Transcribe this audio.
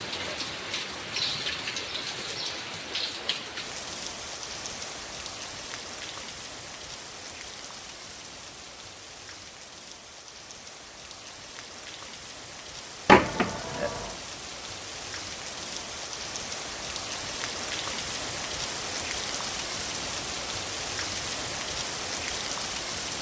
(no speech)